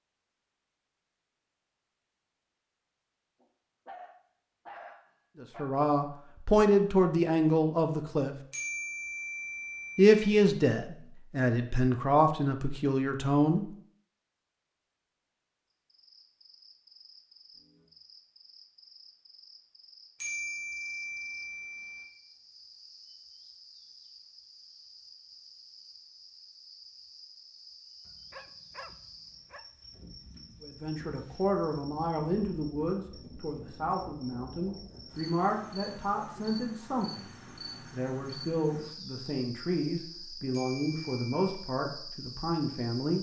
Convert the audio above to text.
This hurrah pointed toward the angle of the cliff. "If he is dead," added Pencroft in a peculiar tone. We had ventured a quarter of a mile into the woods toward the south of the mountain, remarked that Top scented something. There were still the same trees, belonging for the most part to the pine family,